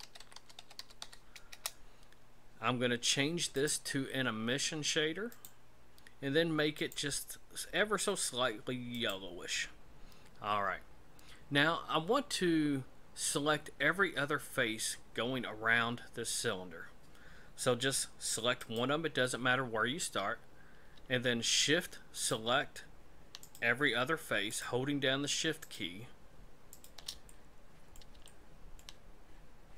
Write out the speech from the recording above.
I'm going to change this to an emission shader and then make it just ever so slightly yellowish. Alright, now I want to select every other face going around this cylinder. So just select one of them, it doesn't matter where you start, and then shift select every other face holding down the shift key.